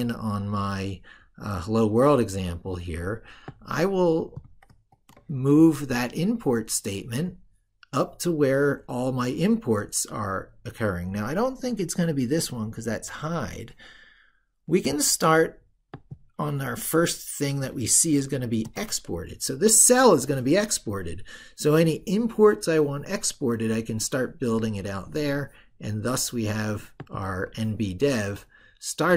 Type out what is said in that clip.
on my hello world example here, I will move that import statement up to where all my imports are occurring. Now, I don't think it's going to be this one because that's hide. We can start on our first thing that we see is going to be exported. So this cell is going to be exported. So any imports I want exported, I can start building it out there. And thus we have our NBDev started.